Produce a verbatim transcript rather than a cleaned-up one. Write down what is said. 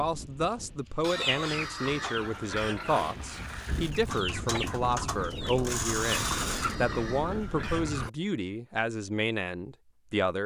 Whilst thus the poet animates nature with his own thoughts, he differs from the philosopher only herein, that the one proposes beauty as his main end, the other